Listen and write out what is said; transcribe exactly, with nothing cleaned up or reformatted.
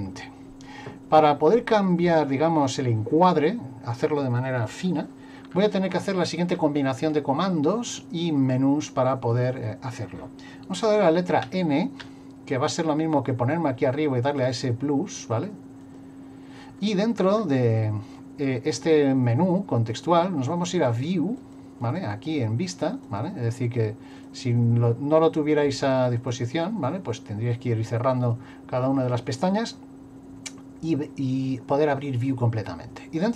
Para poder cambiar, digamos, el encuadre, hacerlo de manera fina, voy a tener que hacer la siguiente combinación de comandos y menús para poder eh, hacerlo. Vamos a dar a la letra N, que va a ser lo mismo que ponerme aquí arriba y darle a ese plus, ¿vale? Y dentro de eh, este menú contextual nos vamos a ir a View, ¿vale? Aquí en Vista, ¿vale? Es decir que si lo, no lo tuvierais a disposición, ¿vale? Pues tendríais que ir cerrando cada una de las pestañas y, y poder abrir View completamente. Y dentro